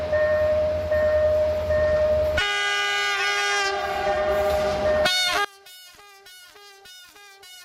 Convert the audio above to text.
(no speech)